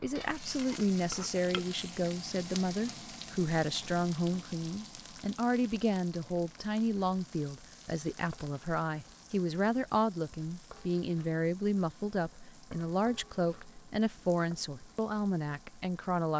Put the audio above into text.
"Is it absolutely necessary we should go?" said the mother, who had a strong home cleaning, and already began to hold tiny Longfield as the apple of her eye. He was rather odd looking, being invariably muffled up in a large cloak and a foreign sort of almanac and chronological